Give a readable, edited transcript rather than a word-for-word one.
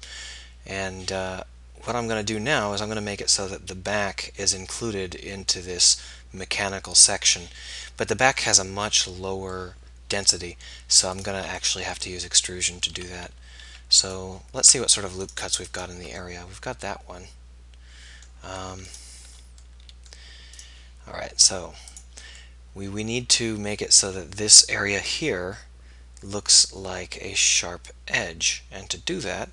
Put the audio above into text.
And what I'm going to do now is I'm going to make it so that the back is included into this mechanical section, but the back has a much lower density, so I'm going to actually have to use extrusion to do that. So let's see what sort of loop cuts we've got in the area. We've got that one. Alright, so we need to make it so that this area here looks like a sharp edge, and to do that